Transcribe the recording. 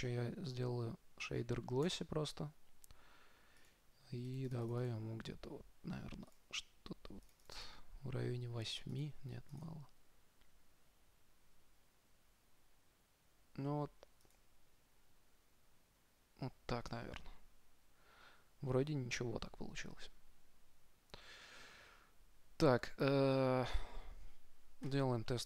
Я сделаю шейдер Glossy просто. И добавим ему где-то вот, наверное, что-то вот в районе 8. Нет, мало. Ну вот так, наверное. Вроде ничего так получилось. Так, делаем тест